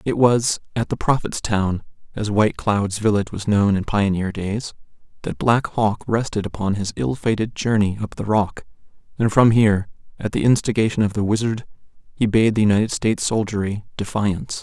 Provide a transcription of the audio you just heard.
It was at the Prophet's Town, as White Cloud's village was known in pioneer days, that Black Hawk rested upon his ill-fated journey up the rock, and from here, at the instigation of the wizard, he bade the United States soldiery defiance.